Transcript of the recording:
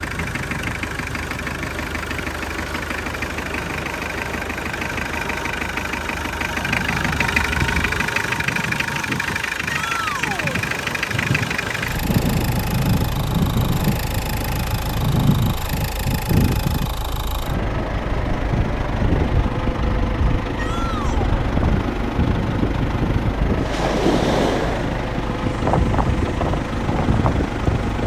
(no speech)